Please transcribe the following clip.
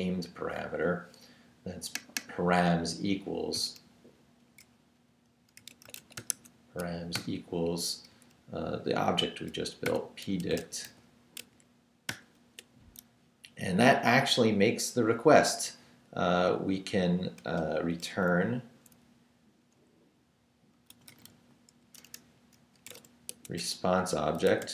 named parameter. That's params equals the object we just built, pdict. And that actually makes the request. We can return response object